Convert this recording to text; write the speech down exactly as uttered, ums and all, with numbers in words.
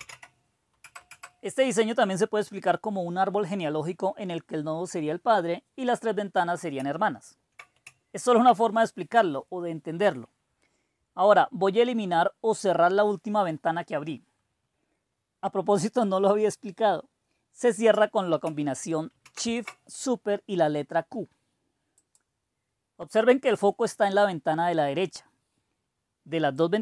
Este diseño también se puede explicar como un árbol genealógico en el que el nodo sería el padre y las tres ventanas serían hermanas. Es solo una forma de explicarlo o de entenderlo. Ahora voy a eliminar o cerrar la última ventana que abrí. A propósito, no lo había explicado. Se cierra con la combinación Shift, Super y la letra Q. Observen que el foco está en la ventana de la derecha. De las dos ventanas